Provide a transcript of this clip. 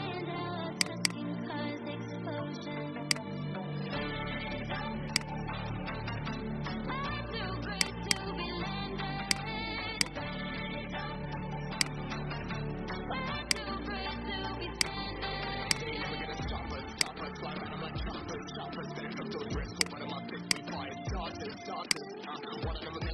(no speech)